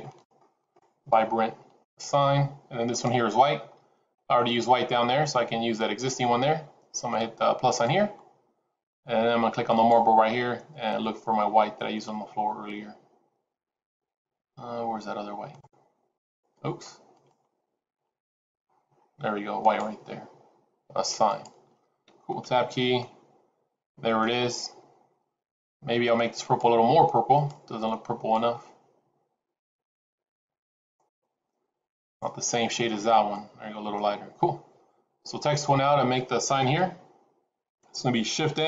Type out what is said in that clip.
vibrant sign. And then this one here is white. I already used white down there, so I can use that existing one there. So I'm going to hit the plus sign here. And then I'm going to click on the marble right here and look for my white that I used on the floor earlier. Where's that other white? Oops. There we go, white right there. A sign. Cool, tab key. There it is. Maybe I'll make this purple a little more purple. Doesn't look purple enough. Not the same shade as that one. There you go, a little lighter. Cool. So text one out and make the sign here. It's going to be Shift N.